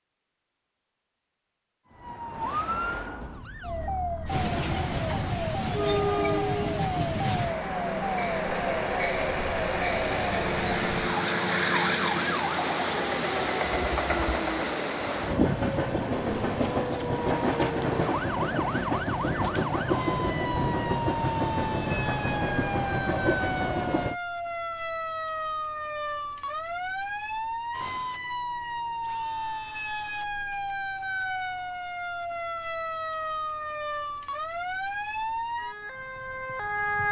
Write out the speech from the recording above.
(no speech)